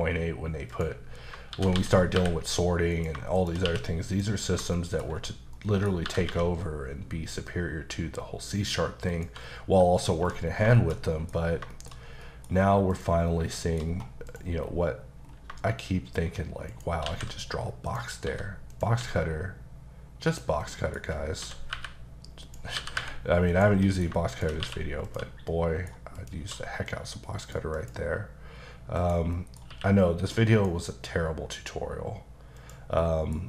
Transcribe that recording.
0.8 when we started dealing with sorting and all these other things. These are systems that were to literally take over and be superior to the whole C# thing, while also working in hand with them. But now we're finally seeing, you know, what I keep thinking, like, wow, I could just draw a box there. Box cutter, just box cutter, guys. I mean, I haven't used any box cutter this video, but boy, I'd use the heck out of some box cutter right there. I know this video was a terrible tutorial.